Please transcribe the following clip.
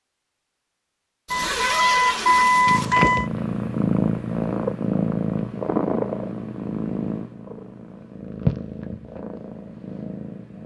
(no speech)